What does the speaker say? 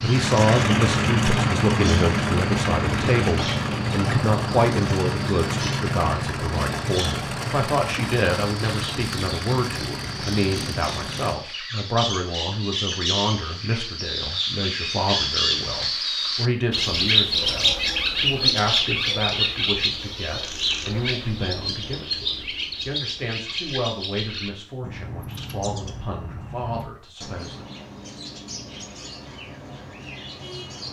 He saw that Mrs. Eustace was looking at him from the other side of the table, and could not quite enjoy the goods which the gods had provided for her. If I thought she did, I would never speak another word to her. I mean, without myself. My brother-in-law, who was over yonder, Mr. Dale, knows your father very well, or he did some years ago. He will be asking for that which he wishes to get, and you will be bound to give it to him. He understands too well the weight of the misfortune which has fallen upon your father to suppose that